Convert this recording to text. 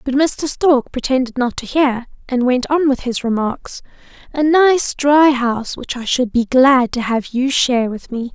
But Mr. Stork pretended not to hear, and went on with his remarks. "A nice dry house which I should be glad to have you share with me.